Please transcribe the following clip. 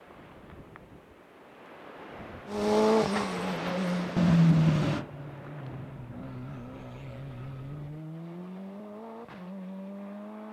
(no speech)